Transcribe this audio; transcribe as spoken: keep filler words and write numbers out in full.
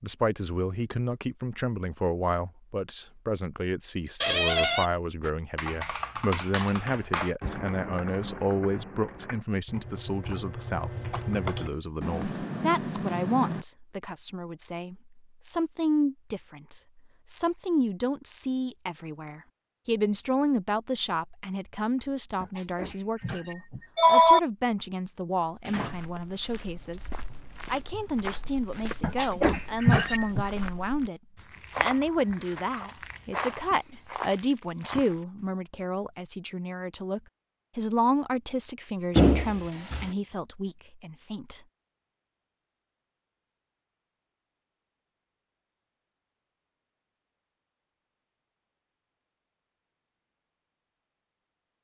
Despite his will, he could not keep from trembling for a while, but presently it ceased, although the fire was growing heavier. Most of them were inhabited yet, and their owners always brought information to the soldiers of the south, never to those of the north. That's what I want, the customer would say. Something different. Something you don't see everywhere. He had been strolling about the shop and had come to a stop near Darcy's work table, a sort of bench against the wall and behind one of the showcases. I can't understand what makes it go, unless someone got in and wound it. And they wouldn't do that. It's a cut. A deep one, too, murmured Carol as he drew nearer to look. His long, artistic fingers were trembling, and he felt weak and faint.